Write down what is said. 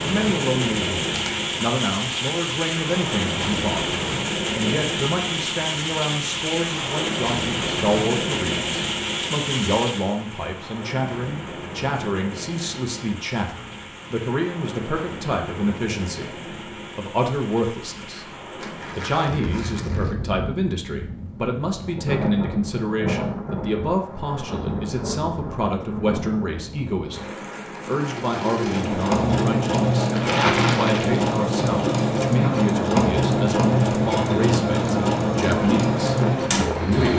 Many of lonely individuals, not an ounce nor a grain of anything to be bought. And yet there might be standing around scores of white donkeys, stalwart Koreans, smoking yard-long pipes and chattering, ceaselessly chattering. The Korean was the perfect type of inefficiency, of utter worthlessness. The Chinese is the perfect type of industry, but it must be taken into consideration that the above postulate is itself a product of Western race egoism, urged by our belief in our own righteousness, urged by a faith in ourselves, which may be as erroneous as our modern race faith, Japanese, more than we.